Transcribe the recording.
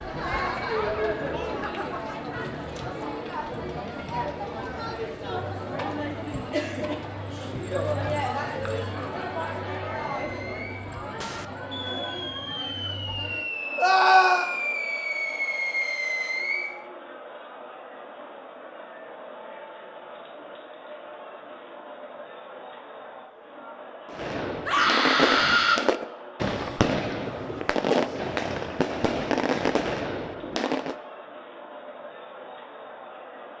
Ah!